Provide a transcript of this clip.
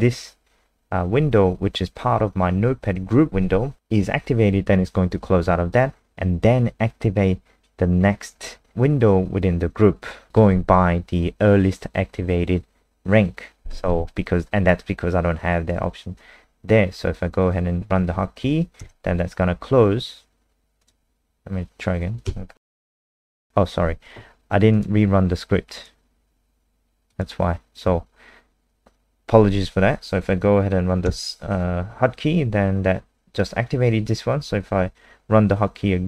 this window, which is part of my Notepad group window, is activated, then it's going to close out of that and then activate the next window within the group going by the earliest activated rank. So that's because I don't have that option there. So if I go ahead and run the hotkey, then that's gonna close. Let me try again. Oh, sorry, I didn't rerun the script, that's why. So apologies for that. So if I go ahead and run this hotkey, then that just activated this one. So if I run the hotkey again,